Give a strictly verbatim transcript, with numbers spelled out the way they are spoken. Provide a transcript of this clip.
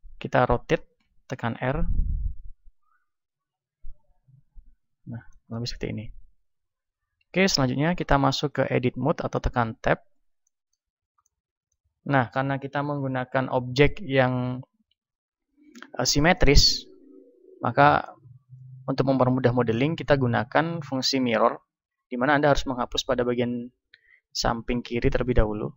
Kita rotate, tekan R. Nah, lebih seperti ini. Oke, selanjutnya kita masuk ke edit mode atau tekan tab. Nah, karena kita menggunakan objek yang uh, simetris, maka untuk mempermudah modeling kita gunakan fungsi mirror, di mana Anda harus menghapus pada bagian samping kiri terlebih dahulu.